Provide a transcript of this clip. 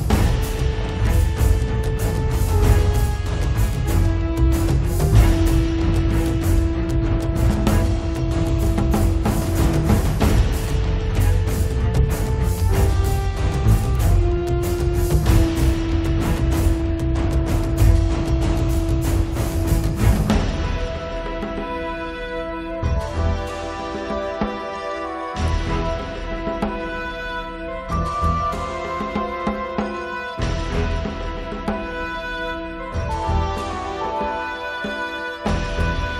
(no speech)